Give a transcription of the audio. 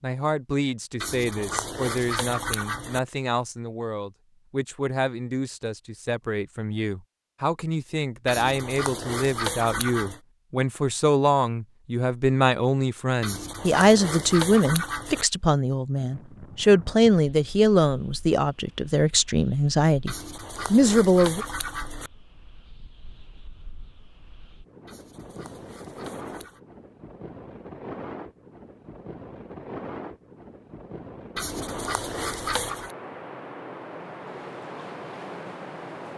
My heart bleeds to say this, for there is nothing else in the world, which would have induced us to separate from you. How can you think that I am able to live without you, when for so long you have been my only friend? The eyes of the two women, fixed upon the old man, showed plainly that he alone was the object of their extreme anxiety. Miserable